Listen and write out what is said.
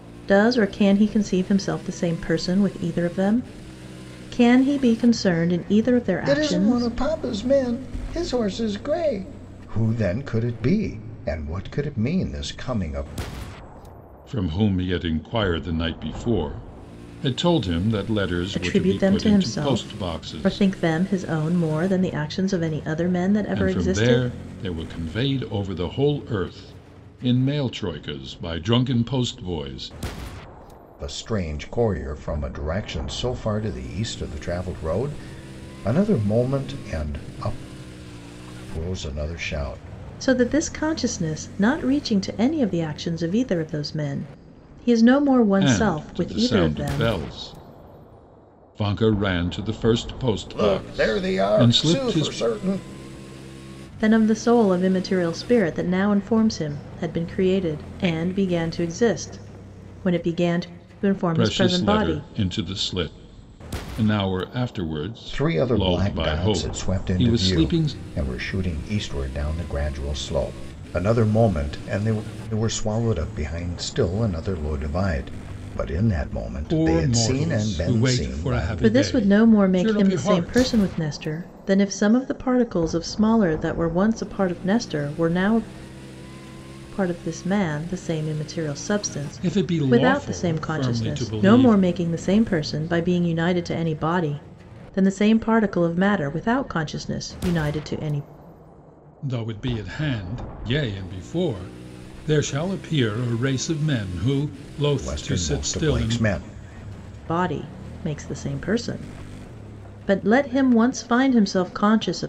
Does or can he conceive himself the same person with either of them? Can he be concerned in either of their actions? It isn't one of Papa's men. His horse is gray. Who then could it be? And what could it mean, this coming of... From whom he had inquired the night before, had told him that letters were to be put into post boxes, or think them his own more than the actions of any other men that ever existed. And from there they were conveyed over the whole earth, in mail troikas by drunken postboys. A strange courier from a direction so far to the east of the traveled road. Another moment, and up rose another shout. So that this consciousness, not reaching to any of the actions of either of those men, he is no more oneself with either of them. And to the sound of bells, Vanka ran to the first post box. Look, there they are, and slipped his... for certain. Then of the soul of immaterial spirit that now informs him had been created and began to exist, when it began to inform his present body. Into the slit. An hour afterwards, 3 other black dots had swept into view sleeping and were shooting eastward down the gradual slope. Another moment, and they were swallowed up behind still another low divide. But in that moment, they had seen and been seen. For this would no more make him the same person with Nestor than if some of the particles of smaller that were once a part of Nestor were now a part of this man, the same immaterial substance, without the same consciousness, no more making the same person by being united to any body, than the same particle of matter without consciousness united to any. Though it be at hand, yea, and before, there shall appear a race of men who, loath to sit still in body, makes the same person. But let him once find himself conscious